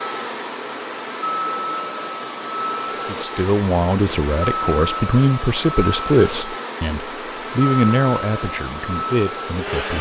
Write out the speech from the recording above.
It still wound its erratic course between precipitous cliffs and leaving a narrow aperture between it and the cliff behind.